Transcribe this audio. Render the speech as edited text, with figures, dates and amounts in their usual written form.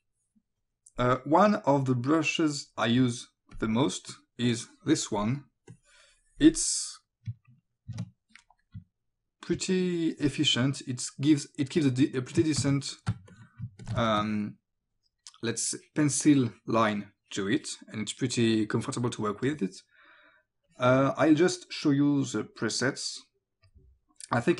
One of the brushes I use the most is this one. It's pretty efficient. It gives a pretty decent let's say pencil line to it, and it's pretty comfortable to work with it. I'll just show you the presets. I think